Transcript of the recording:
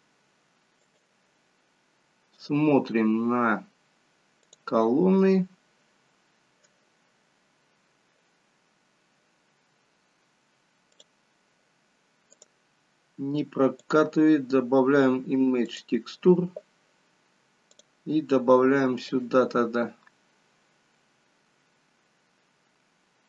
Смотрим на колонны. Не прокатывает. Добавляем Image текстур. И добавляем сюда тогда